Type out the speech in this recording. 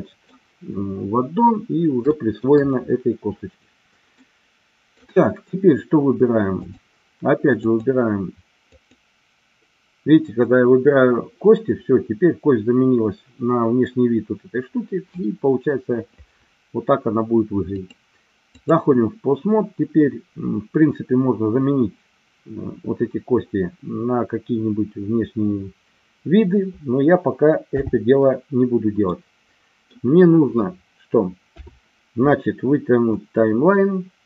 в аддон и уже присвоено этой косточке. Так, теперь что выбираем? Опять же выбираем. Видите, когда я выбираю кости, все, теперь кость заменилась на внешний вид вот этой штуки. И получается, вот так она будет выглядеть. Заходим в PostMod. Теперь, в принципе, можно заменить вот эти кости на какие-нибудь внешние виды. Но я пока это дело не буду делать. Мне нужно что? Значит, вытянуть таймлайн.